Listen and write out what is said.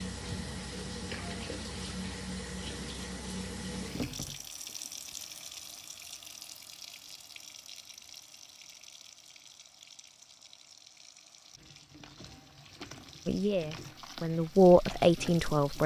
year when the War of 1812 broke